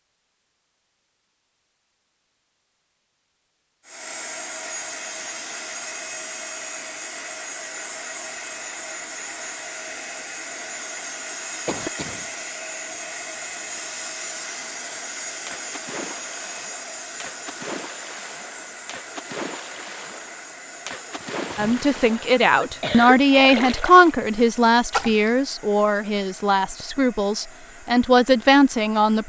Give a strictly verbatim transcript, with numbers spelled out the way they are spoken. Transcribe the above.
Time to think it out. Thénardier had conquered his last fears, or his last scruples, and was advancing on the